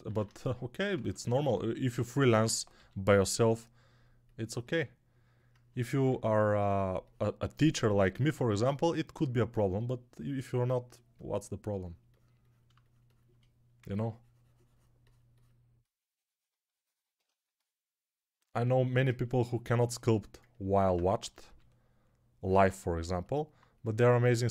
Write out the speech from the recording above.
okay, it's normal. If you freelance by yourself, it's okay. If you are a teacher like me, for example, it could be a problem, but if you're not, what's the problem? You know? I know many people who cannot sculpt while watched live, for example, but they're amazing